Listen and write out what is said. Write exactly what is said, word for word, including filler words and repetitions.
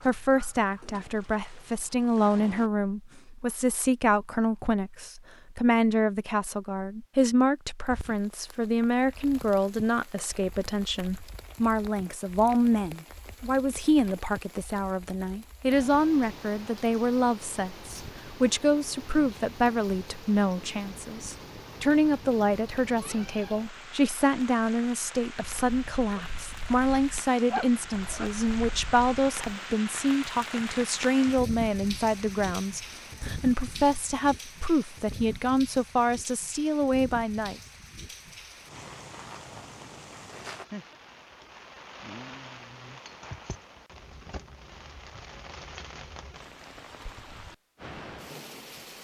Her first act after breakfasting alone in her room was to seek out Colonel Quinnox, commander of the castle guard. His marked preference for the American girl did not escape attention. Marlanx, of all men, why was he in the park at this hour of the night? It is on record that they were love sets, which goes to prove that Beverly took no chances. Turning up the light at her dressing table, she sat down in a state of sudden collapse. Marlanx cited instances in which Baldos had been seen talking to a strange old man inside the grounds, and professed to have proof that he had gone so far as to steal away by night.